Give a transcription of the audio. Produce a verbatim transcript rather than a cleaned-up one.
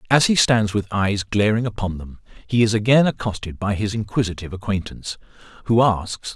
As he stands with eyes glaring upon them, he is again accosted by his inquisitive acquaintance, who asks,